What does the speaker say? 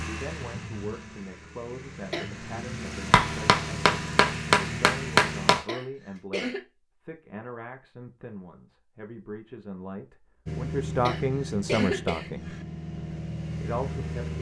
He then went to work to make clothes that were the pattern of the next generation. His journey was on early and black, thick anoraks and thin ones, heavy breeches and light, winter stockings and summer stockings. It also kept